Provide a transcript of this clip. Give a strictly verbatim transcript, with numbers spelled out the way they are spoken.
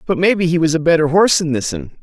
But maybe he was a better horse than this one.